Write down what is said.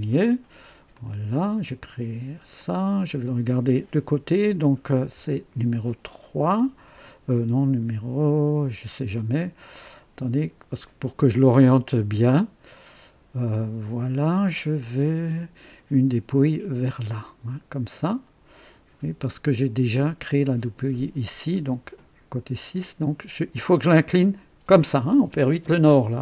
Voilà, je crée ça, je vais le regarder de côté, donc c'est numéro 3, non, numéro, je sais jamais, attendez, parce que pour que je l'oriente bien, voilà, je vais une dépouille vers là, hein, comme ça, et parce que j'ai déjà créé la dépouille ici, donc côté 6, donc il faut que je l'incline comme ça, hein, on perd vite le nord là.